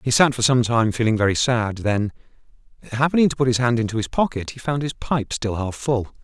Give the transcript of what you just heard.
He sat for some time feeling very sad. Then, happening to put his hand into his pocket, he found his pipe still half full.